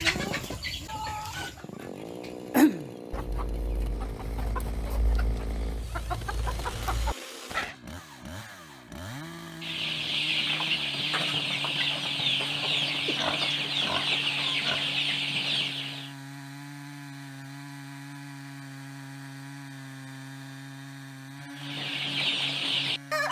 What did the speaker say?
(no speech)